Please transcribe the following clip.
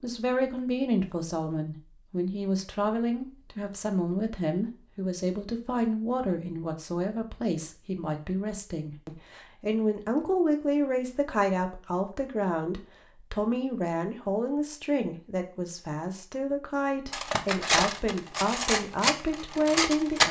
It was very convenient for Solomon, when he was traveling, to have someone with him who was able to find water in whatsoever place he might be resting. And when Uncle Wiggily raised the kite up off the ground, Tommie ran holding the string that was fast to the kite, and up and up and up it went in the